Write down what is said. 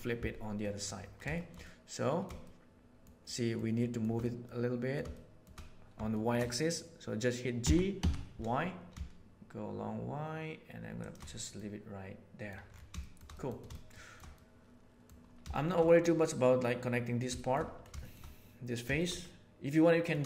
flip it on the other side. Okay, so see, we need to move it a little bit on the y-axis, so just hit G, Y, go along Y, and I'm gonna just leave it right there. Cool. I'm not worried too much about like connecting this part, this face. If you want, you can